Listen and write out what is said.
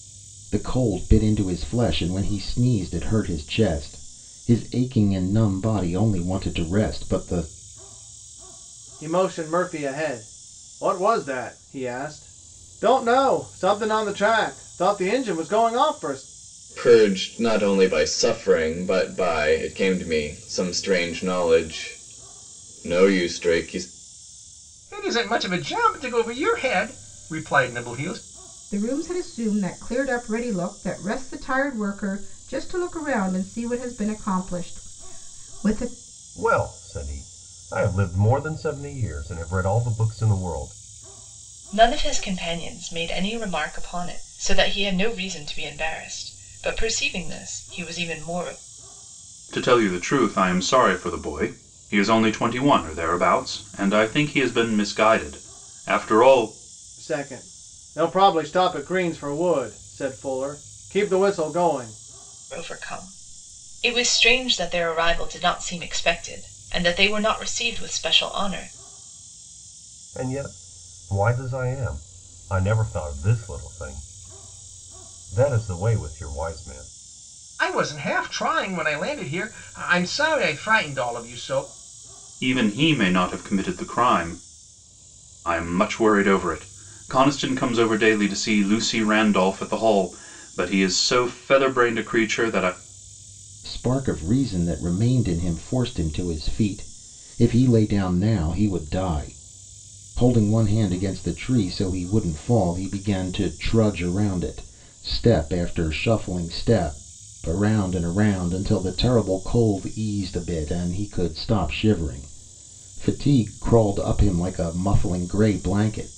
The cold bit into his flesh, and when he sneezed it hurt his chest. His aching and numb body only wanted to rest, but He motioned Murphy ahead. "What was that?" he asked. "Don't know. Something on the track. Thought the engine was going off for us." Purged not only by suffering, but by, it came to me, some strange knowledge. "No use, Drake. It isn't much of a jump to go over your head," replied Nimbleheels. The rooms had assumed that cleared-up, ready look that rests the tired worker just to look around and see what has been accomplished. "Well," said he, "I have lived more than 70 years and have read all the books in the world." None of his companions made any remark upon it, so that he had no reason to be embarrassed. But perceiving this, he was even more... "To tell you the truth, I am sorry for the boy. He is only 21 or thereabouts, and I think he has been misguided. After all..." "Second. They'll probably stop at Green's for wood," said Fuller. "Keep the whistle going." Overcome. It was strange that their arrival did not seem expected, and that they were not received with special honor. "And yet, wise as I am, I never thought of this little thing. That is the way with your wise man." "I wasn't half trying when I landed here. I'm sorry I frightened all of you so." "Even he may not have committed the crime. I am much worried over it. Coniston comes over daily to see Lucy Randolph at the Hall, but he is so feather-brained a creature that a spark of reason that remained in him forced him to his feet. If he lay down now, he would die. Holding one hand against the tree so he wouldn't fall, he began to trudge around it, step after shuffling step, around and around, until the terrible cold eased a bit and he could stop shivering. Fatigue crawled up him like a muffling gray blanket.